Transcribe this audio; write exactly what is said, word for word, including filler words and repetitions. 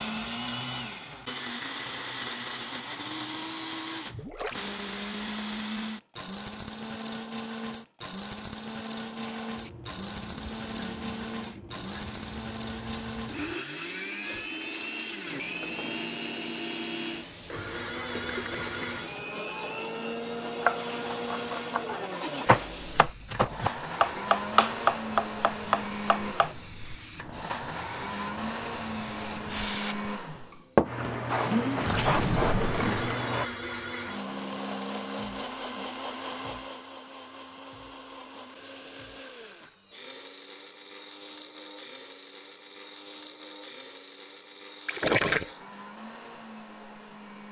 (no speech)